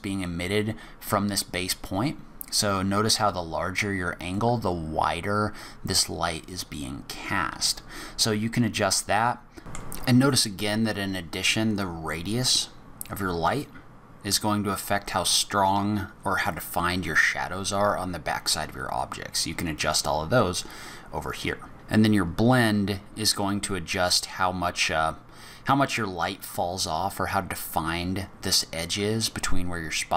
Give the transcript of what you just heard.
being emitted from this base point. So notice how the larger your angle, the wider this light is being cast. So you can adjust that. And notice again that in addition, the radius of your light is going to affect how strong or how defined your shadows are on the backside of your objects. You can adjust all of those over here. And then your blend is going to adjust how much your light falls off or how defined this edge is between where your spot